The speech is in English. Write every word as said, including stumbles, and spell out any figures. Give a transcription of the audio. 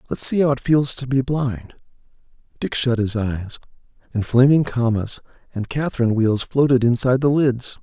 Let's see how it feels to be blind. Dick shut his eyes, and flaming commas and Catherine wheels floated inside the lids.